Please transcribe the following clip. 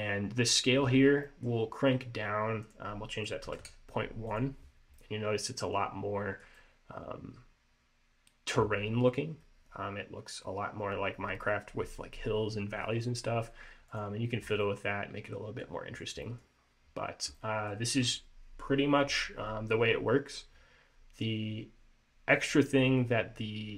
And this scale here will crank down. We'll change that to like 0.1. And you notice it's a lot more terrain looking. It looks a lot more like Minecraft with like hills and valleys and stuff. And you can fiddle with that and make it a little bit more interesting. But this is pretty much the way it works. The extra thing that the